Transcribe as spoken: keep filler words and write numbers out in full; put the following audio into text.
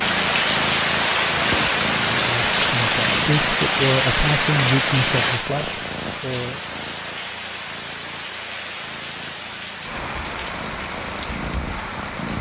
Discs that were a passing weakness of the flesh, or